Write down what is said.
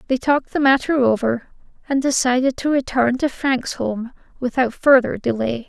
They talked the matter over and decided to return to Frank's home without further delay.